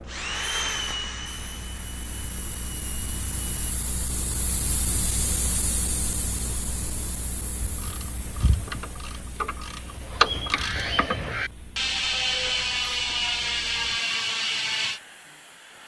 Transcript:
(no speech)